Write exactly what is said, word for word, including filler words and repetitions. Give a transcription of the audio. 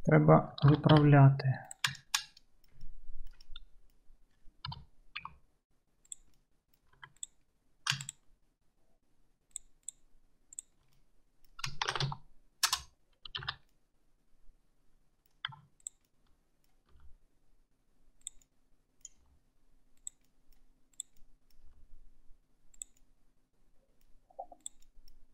Треба виправляти.